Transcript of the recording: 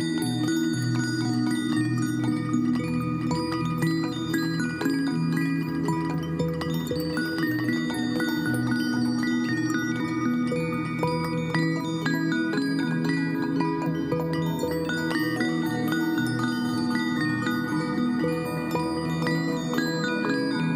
(no speech)